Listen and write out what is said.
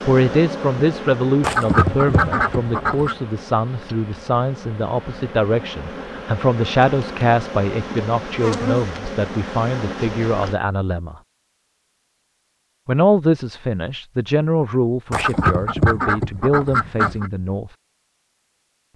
For it is from this revolution of the firmament, from the course of the sun through the signs in the opposite direction, and from the shadows cast by equinoctial gnomons, that we find the figure of the analemma. When all this is finished, the general rule for shipyards will be to build them facing the north.